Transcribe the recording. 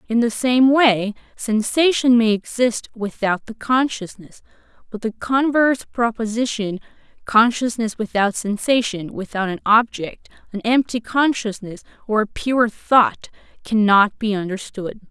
In the same way, sensation may exist without the consciousness, but the converse proposition, consciousness without sensation, without an object, an empty consciousness, or a pure thought, cannot be understood.